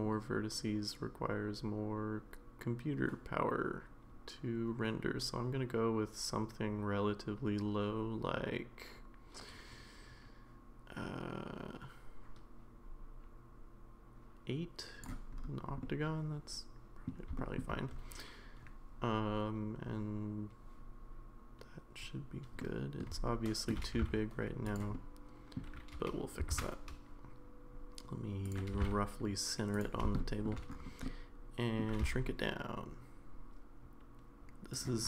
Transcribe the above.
more vertices requires more computer power to render, so I'm gonna go with something relatively low, like 8 an octagon. That's probably fine, and that should be good. It's obviously too big right now, but we'll fix that. Let me roughly center it on the table and shrink it down. This is